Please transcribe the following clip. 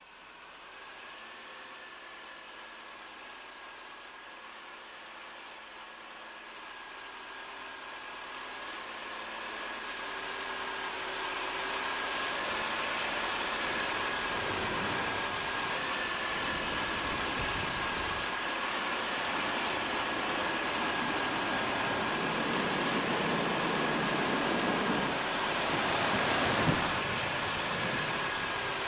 (no speech)